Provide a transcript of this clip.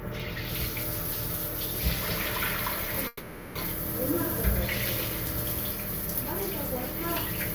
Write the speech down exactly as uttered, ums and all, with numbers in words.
(no speech)